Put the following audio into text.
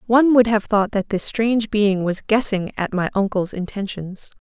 One would have thought that this strange being was guessing at my uncle's intentions.